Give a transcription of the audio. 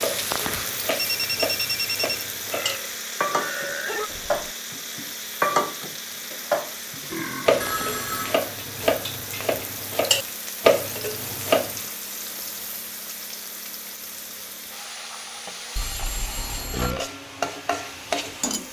(no speech)